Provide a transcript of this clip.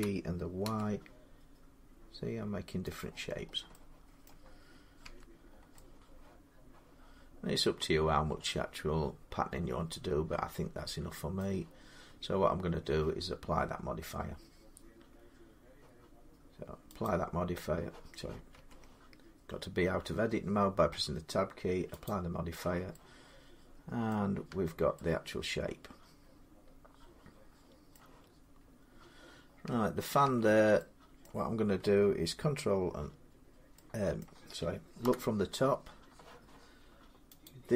G and the Y. See, I'm making different shapes. And it's up to you how much actual patterning you want to do, but I think that's enough for me. So what I'm going to do is apply that modifier. So apply that modifier. Sorry, got to be out of editing mode by pressing the tab key, apply the modifier, and we've got the actual shape. Right, the fan there, what I'm going to do is control and look from the top.